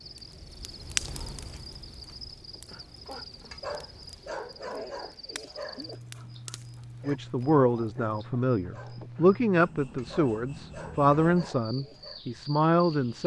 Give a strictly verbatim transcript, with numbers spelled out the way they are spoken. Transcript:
which the world is now familiar. Looking up at the Sewards, father and son, he smiled and said,